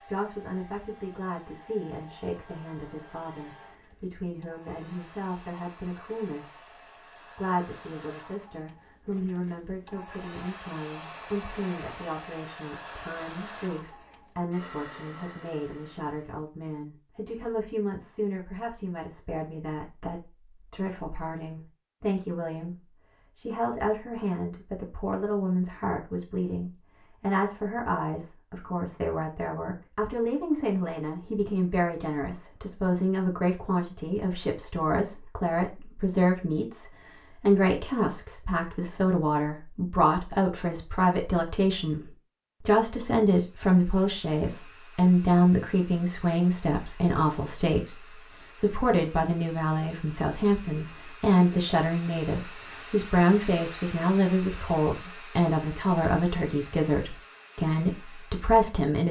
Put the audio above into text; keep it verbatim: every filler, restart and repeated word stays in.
Strauss was unaffectedly glad to see and shake the hand of his father, between whom and himself there had been a coolness; glad to see his little sister, whom he remembered so pretty and smiling, and pained at the alteration which time, grief, and misfortune had made in the shattered old man. "Had you come a few months sooner perhaps you might have spared me that that dreadful parting." "Thank you, William." She held out her hand, but the poor little woman's heart was bleeding, and as for her eyes, of course they were at their work. After leaving St Helena he became very generous, disposing of a great quantity of ship's stores, claret, preserved meats, and great casks packed with soda water, brought out for his private delectation. Joss descended from the post chaise and down the creeping, swaying steps in awful state, supported by the new valet from Southampton and the shuddering native, whose brown face was now livid with cold and of the colour of a turkey's gizzard. Again depressed him in